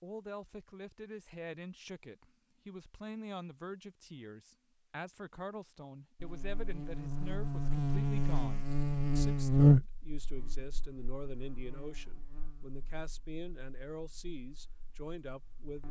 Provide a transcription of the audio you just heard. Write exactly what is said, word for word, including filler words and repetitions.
Old Elphick lifted his head and shook it. He was plainly on the verge of tears. As for Cardlestone, it was evident that his nerve was completely gone. Sixthart used to exist in the northern Indian Ocean, when the Caspian and Aral seas joined up with